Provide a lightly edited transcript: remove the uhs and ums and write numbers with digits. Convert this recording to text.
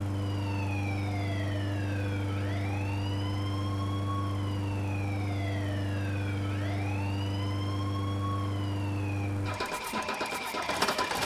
(no speech)